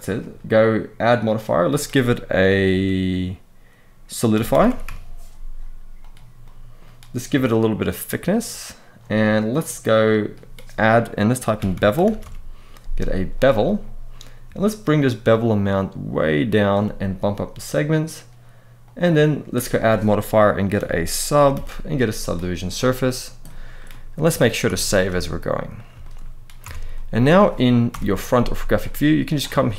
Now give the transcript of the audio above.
to go add modifier. Let's give it a solidify. Let's give it a little bit of thickness, and let's go add, and let's type in bevel, get a bevel, and let's bring this bevel amount way down and bump up the segments. And then let's go add modifier and get a sub and get a subdivision surface. And let's make sure to save as we're going. And now in your front orthographic view, you can just come